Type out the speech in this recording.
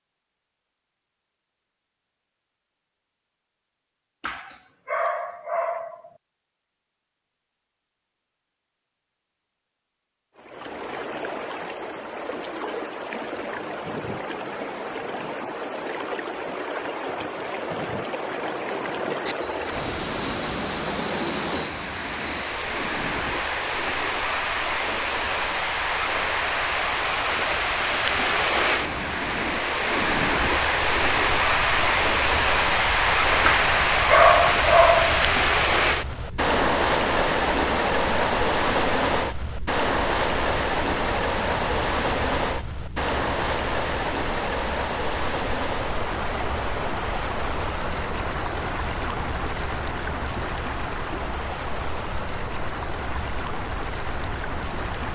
(no speech)